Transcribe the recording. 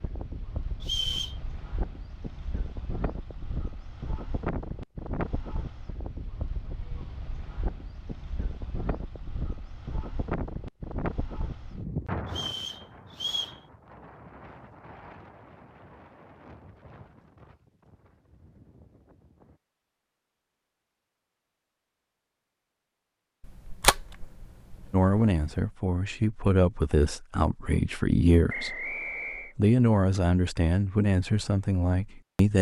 Nora would answer, for she put up with this outrage for years. Leonora, as I understand, would answer something like,